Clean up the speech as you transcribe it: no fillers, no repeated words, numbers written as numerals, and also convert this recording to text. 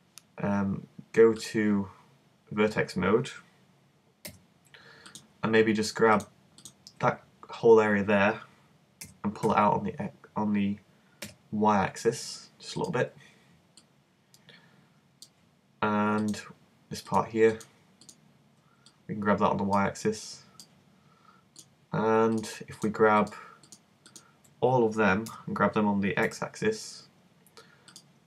go to vertex mode and maybe just grab that whole area there and pull it out on the y-axis just a little bit, and this part here we can grab that on the y-axis, and if we grab all of them and grab them on the x-axis,